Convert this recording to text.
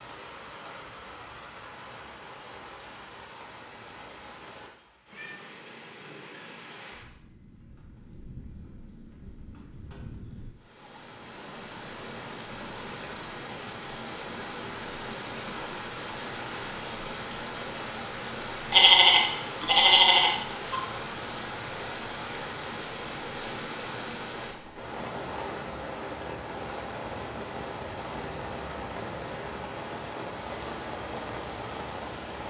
(no speech)